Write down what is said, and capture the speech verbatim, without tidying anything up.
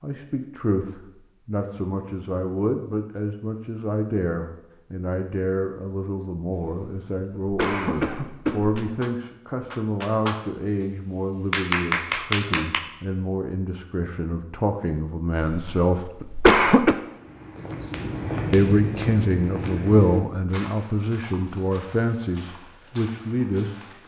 I speak truth, not so much as I would, but as much as I dare, and I dare a little the more as I grow older. For methinks custom allows to age more liberty of thinking and more indiscretion of talking of a man's self, a recanting of the will and an opposition to our fancies, which lead us